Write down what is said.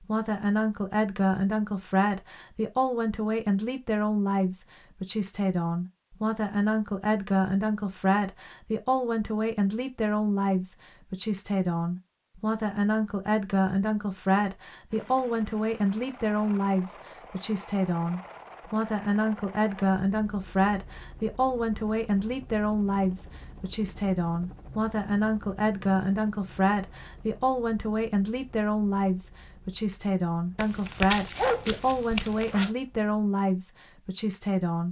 Mother and Uncle Edgar and Uncle Fred, they all went away and lived their own lives, but she stayed on. Mother and Uncle Edgar and Uncle Fred, they all went away and lived their own lives, but she stayed on. Mother and Uncle Edgar and Uncle Fred, they all went away and lived their own lives, but she stayed on. Mother and Uncle Edgar and Uncle Fred, they all went away and lived their own lives, but she stayed on. Mother and Uncle Edgar and Uncle Fred, they all went away and lived their own lives, but she stayed on. Uncle Fred, they all went away and lived their own lives, but she stayed on.